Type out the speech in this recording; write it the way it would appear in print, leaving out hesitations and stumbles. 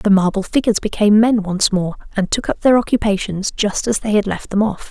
The marble figures became men once more and took up their occupations just as they had left them off.